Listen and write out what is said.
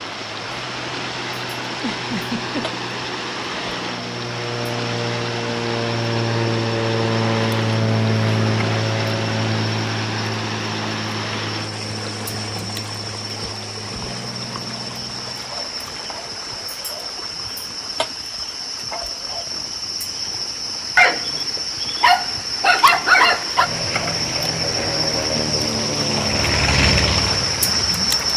(no speech)